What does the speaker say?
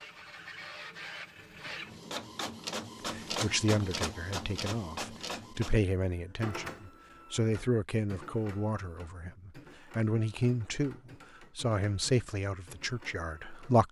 which the Undertaker had taken off to pay him any attention, so they threw a can of cold water over him, and when he came to, saw him safely out of the churchyard, locked